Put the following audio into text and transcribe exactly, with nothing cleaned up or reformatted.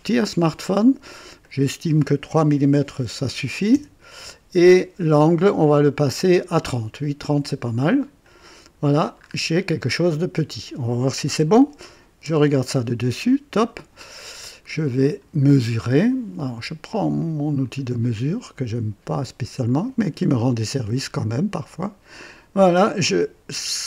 Petit smartphone, j'estime que trois millimètres ça suffit. Et l'angle, on va le passer à trente. huit trente, c'est pas mal. Voilà, j'ai quelque chose de petit. On va voir si c'est bon. Je regarde ça de dessus, top. Je vais mesurer. Alors, je prends mon outil de mesure, que j'aime pas spécialement, mais qui me rend des services quand même, parfois. Voilà, je